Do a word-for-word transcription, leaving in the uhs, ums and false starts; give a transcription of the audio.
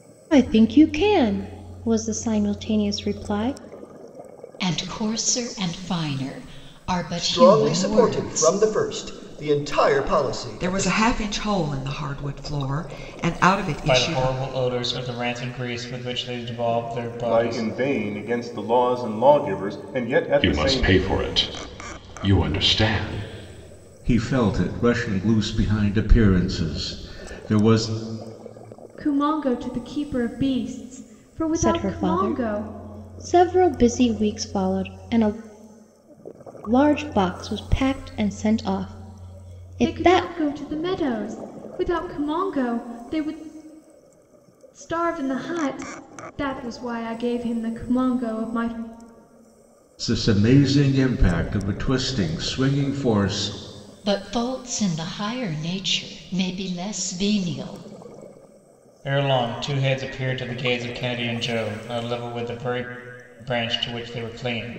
"I think you can," was the simultaneous reply. "And coarser and finer are but strongly supported words. From the first, the entire policy." There was a half-inch hole in the hardwood floor, and out of it by issued the horrible odors of the rancid grease with which they devolved their bodies. Fight in vain against the laws and lawgivers, and yet at you the same... You must pay for it. You understand? He felt it rushing loose behind appearances. There was... Kumongo to the keeper of beasts, for without said her Kumongo... Father. Several busy weeks followed, and a large box was packed and sent off. If they could that... not go to the meadows. Without Kumongo, they would starve in the hut. That was why I gave him the Kumongo of my... This amazing impact of a twisting, swinging force. But faults in the higher nature may be less venial. Ere long, two heads appeared to the gaze of Kennedy and Joe, on a level with the very branch to which they were clinging.